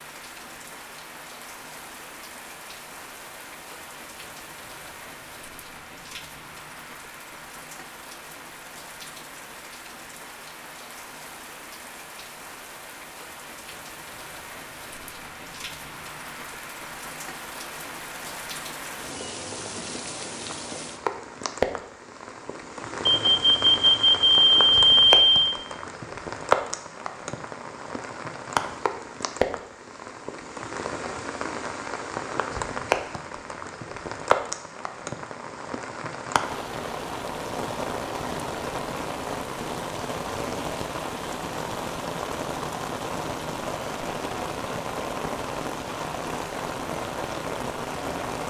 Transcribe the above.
(no speech)